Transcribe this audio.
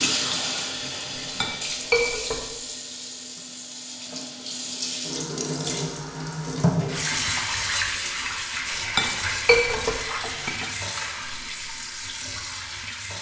(no speech)